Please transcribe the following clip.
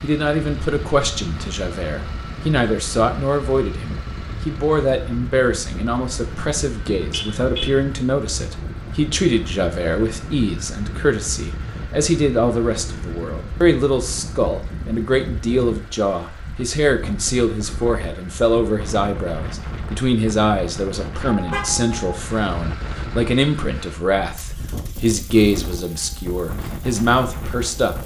He did not even put a question to Javert. He neither sought nor avoided him. He bore that embarrassing and almost oppressive gaze without appearing to notice it. He treated Javert with ease and courtesy, as he did all the rest of the world. Very little skull and a great deal of jaw. His hair concealed his forehead and fell over his eyebrows. Between his eyes there was a permanent central frown, like an imprint of wrath. His gaze was obscure, his mouth pursed up